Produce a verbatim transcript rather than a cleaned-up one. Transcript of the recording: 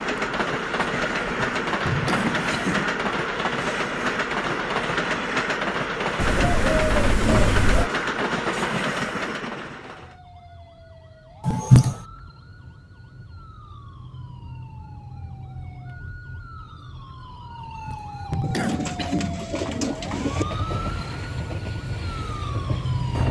(no speech)